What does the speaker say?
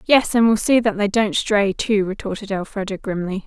"Yes, and we'll see that they don't stray too," retorted Elfrida grimly.